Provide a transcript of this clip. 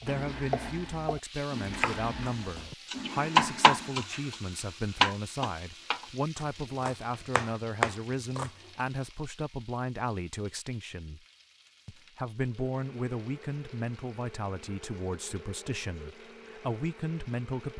There have been futile experiments without number. Highly successful achievements have been thrown aside. One type of life after another has arisen and has pushed up a blind alley to extinction. Have been born with a weakened mental vitality towards superstition, a weakened mental capacity